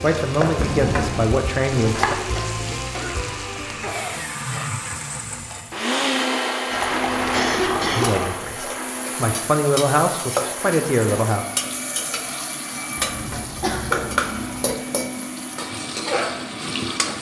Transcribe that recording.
Write the moment you get this by what train you expect. My funny little house, which is quite a dear little house.